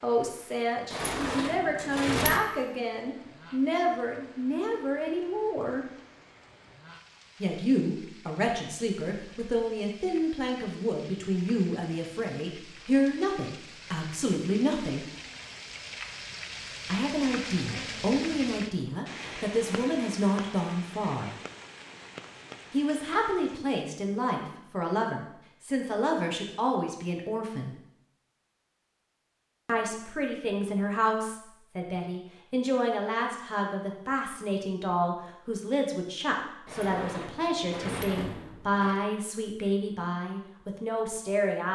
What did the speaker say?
Oh, Cinch, he's never coming back again. Never, never anymore. Yet you, a wretched sleeper, with only a thin plank of wood between you and the affray, hear nothing, absolutely nothing. I have an idea, only an idea, that this woman has not gone far. He was happily placed in life for a lover, since a lover should always be an orphan. Nice pretty things in her house, said Betty, enjoying a last hug of the fascinating doll whose lids would shut so that it was a pleasure to sing, "Bye, sweet baby, bye," with no starry eyes.